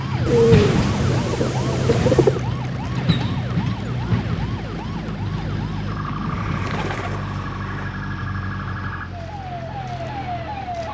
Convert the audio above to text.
(no speech)